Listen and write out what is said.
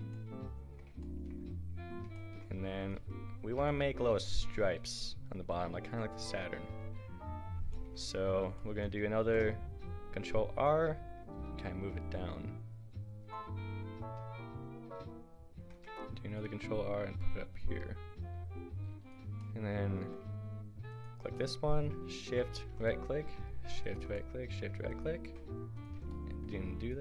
And then we want to make little stripes on the bottom, like kind of like the Saturn. So we're going to do another Control R, kind of move it down. Do another Control R and put it up here. And then click this one, Shift right click, Shift right click, Shift right click. Didn't do that.